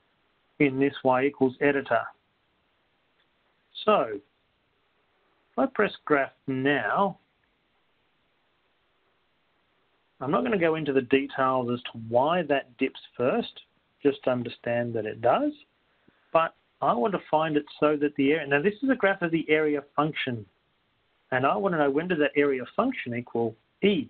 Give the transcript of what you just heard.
in this y equals editor. So if I press graph now, I'm not going to go into the details as to why that dips first, just to understand that it does, but I want to find it so that the area, now this is a graph of the area function, and I want to know when does that area function equal E.